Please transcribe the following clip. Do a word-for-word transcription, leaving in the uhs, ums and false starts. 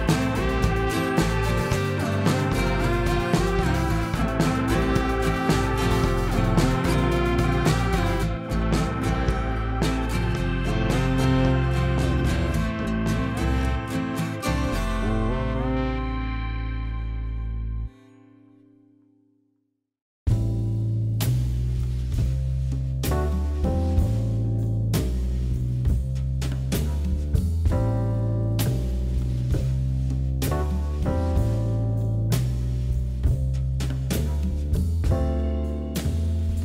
(no speech)